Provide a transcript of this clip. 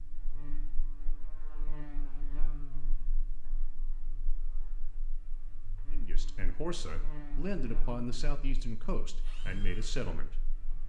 Hengist and Horsa landed upon the southeastern coast and made a settlement.